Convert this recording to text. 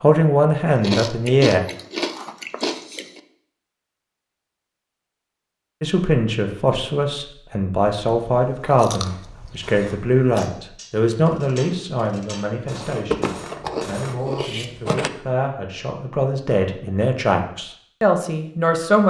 holding one hand up in the air. Little pinch of phosphorus and bisulfide of carbon, which gave the blue light. There was not the least sign of a manifestation, no more than if the wood player had shot the brothers dead in their tracks. Elsie, nor so much